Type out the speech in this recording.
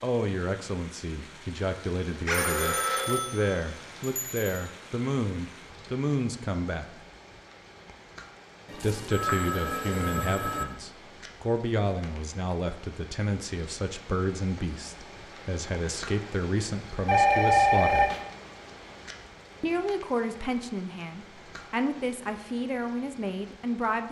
Oh, Your Excellency, ejaculated the orderly. Look there, the moon's come back. Destitute of human inhabitants, Gourbi Island was now left to the tenancy of such birds and beasts as had escaped their recent promiscuous slaughter. Nearly a quarter's pension in hand, and with this I feed Erwin as maid and bribe